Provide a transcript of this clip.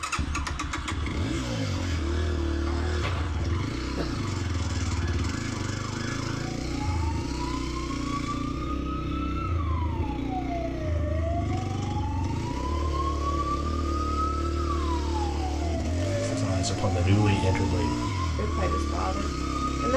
Upon the newly entered lady. Good play this father.